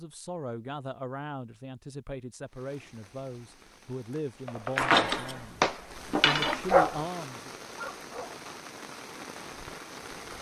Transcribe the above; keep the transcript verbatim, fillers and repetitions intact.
of sorrow gather around at the anticipated separation of those who had lived in the bond of land, in the chilly arms